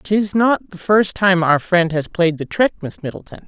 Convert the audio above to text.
'Tis not the first time our friend has played the trick, Miss Middleton.